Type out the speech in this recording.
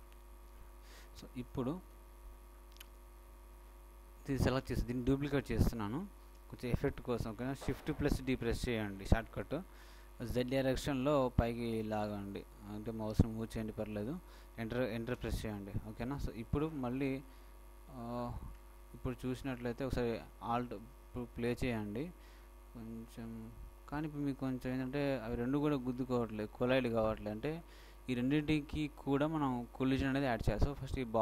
So ఇప్పుడు ఇది select చేసి దీన్ని డూప్లికేట్ చేస్తున్నాను కొంచెం ఎఫెక్ట్ కోసం. ఓకేనా, Shift+D ప్రెస్ చేయండి షార్ట్కట్. Z డైరెక్షన్లో పైకి లాగండి, అంటే మౌస్ని మూవ్ చేయండి, పర్లేదు. ఎంటర్ ప్రెస్ చేయండి. ఓకేనా, సో ఇప్పుడు మళ్ళీ ఇప్పుడు చూసినట్లయితే ఒకసారి ఆల్ట్ ప్లే చేయండి కొంచెం. కానీ ఇప్పుడు మీకు కొంచెం ఏంటంటే అవి రెండు కూడా గుద్దుకోవట్లేదు, కొలైడ్ కావట్లేదు. అంటే ఈ రెండింటికి కూడా మనం కొలిజన్ అనేది యాడ్ చేయాలి. సో ఫస్ట్ ఈ